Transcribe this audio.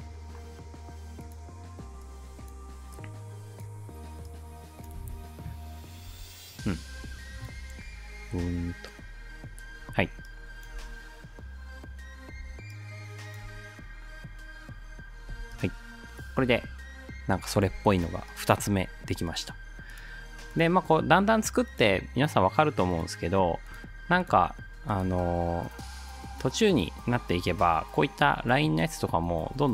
はい。はい。これで、なんかそれっぽいのが2つ目できました。で、まあ、こう、だんだん作って皆さんわかると思うんですけど、なんか、途中になっていけば、こういったラインのやつとかも、どん